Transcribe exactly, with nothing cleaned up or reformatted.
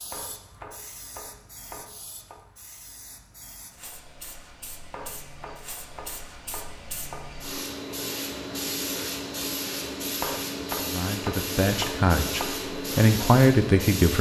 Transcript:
Line to the thatched cottage and inquired if they could give her